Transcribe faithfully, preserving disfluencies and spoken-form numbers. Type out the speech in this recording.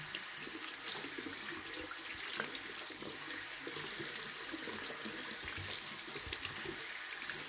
(no speech)